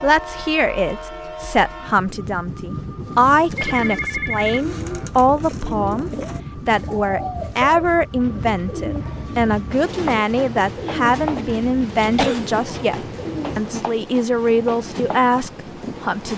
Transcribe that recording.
Let's hear it, said Humpty Dumpty. I can explain all the poems that were ever invented, and a good many that haven't been invented just yet. Endlessly easy riddles to ask, Humpty